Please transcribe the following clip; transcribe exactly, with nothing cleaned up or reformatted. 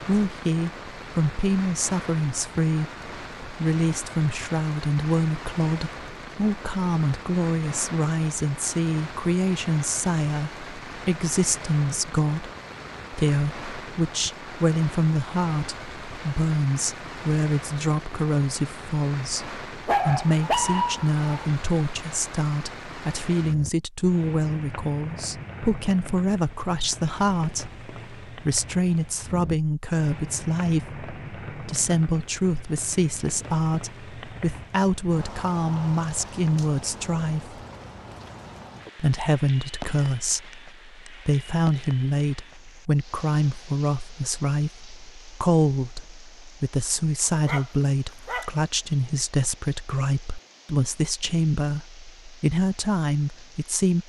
Will he, from penal sufferings free, released from shroud and wormy clod, all calm and glorious rise and see creation's sire, existence God, tear which, welling from the heart, burns where its drop corrosive falls, and makes each nerve in torture start at feelings it too well recalls. Who can forever crush the heart, restrain its throbbing, curb its life, dissemble truth with ceaseless art, with outward calm mask inward strife? And heaven did curse. They found him laid, when crime for wrath was rife, cold, with the suicidal blade clutched in his desperate gripe. Was this chamber? In her time it seemed